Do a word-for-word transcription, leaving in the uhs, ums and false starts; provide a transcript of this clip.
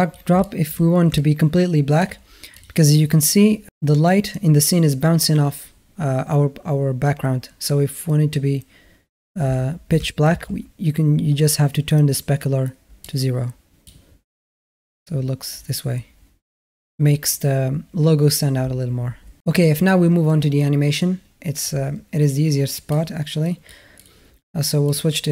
backdrop if we want to be completely black, because as you can see, the light in the scene is bouncing off uh, our our background. So if we want it to be uh, pitch black, we, you can you just have to turn the specular to zero. So it looks this way. Makes the logo stand out a little more. Okay, if now we move on to the animation, it's uh, it is the easiest part actually. Uh, so we'll switch to